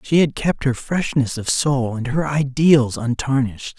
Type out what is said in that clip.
She had kept her freshness of soul and her ideals untarnished.